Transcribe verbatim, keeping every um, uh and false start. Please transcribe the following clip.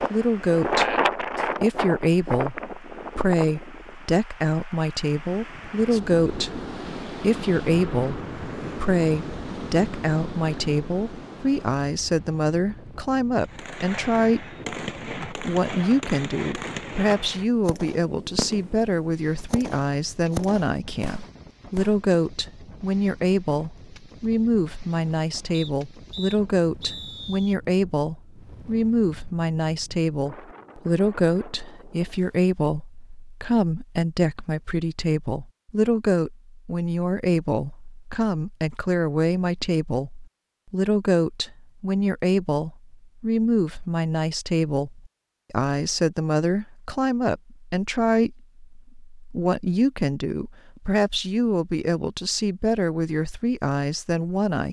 Little goat, if you're able, pray, deck out my table. Little goat, if you're able, pray, deck out my table. Three Eyes, said the mother, climb up and try what you can do. Perhaps you will be able to see better with your three eyes than one eye can. Little goat, when you're able, remove my nice table. Little goat, when you're able, remove my nice table. Little goat, if you're able, come and deck my pretty table. Little goat, when you're able, come and clear away my table. Little goat, when you're able, remove my nice table. Eyes, said the mother, climb up and try what you can do. Perhaps you will be able to see better with your three eyes than one eye